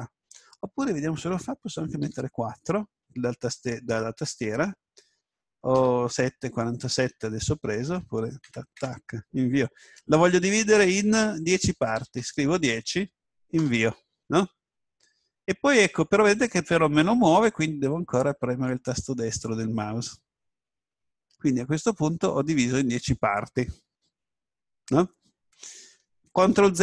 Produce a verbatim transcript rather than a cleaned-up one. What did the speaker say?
Oppure, vediamo se lo fa, possiamo anche mettere quattro dal taste dalla tastiera, o sette, quarantasette adesso preso, oppure tac, tac, invio. La voglio dividere in dieci parti, scrivo dieci, invio, no? E poi ecco, però vedete che però me lo muove, quindi devo ancora premere il tasto destro del mouse. Quindi a questo punto ho diviso in dieci parti, no? control Z